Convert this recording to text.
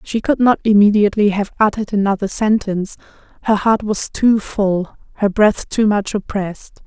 She could not immediately have uttered another sentence. Her heart was too full, her breath too much oppressed.